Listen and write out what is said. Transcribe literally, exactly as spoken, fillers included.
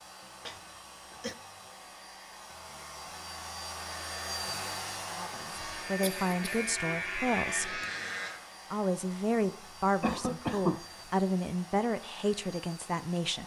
Where they find good store of pearls. Always very barbarous and cruel, out of an inveterate hatred against that nation.